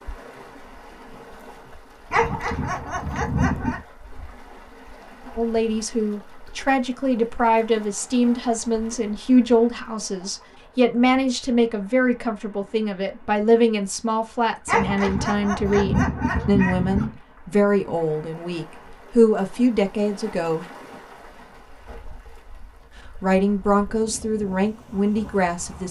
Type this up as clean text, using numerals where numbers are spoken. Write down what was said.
Old ladies who, tragically deprived of esteemed husbands in huge old houses, yet managed to make a very comfortable thing of it by living in small flats and having time to read. Then women, very old and weak, who a few decades ago, riding broncos through the rank, windy grass of this